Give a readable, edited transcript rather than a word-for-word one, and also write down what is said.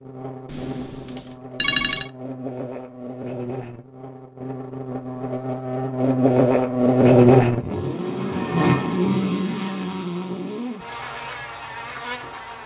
(no speech)